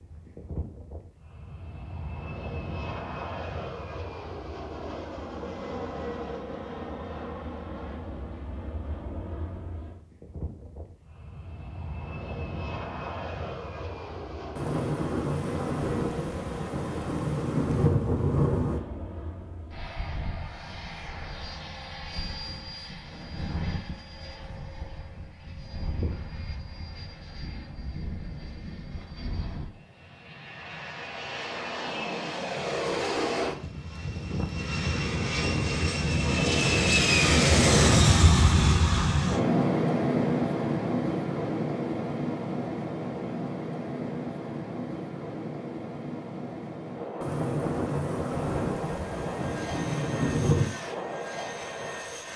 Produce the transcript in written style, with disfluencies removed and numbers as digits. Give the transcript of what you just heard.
(no speech)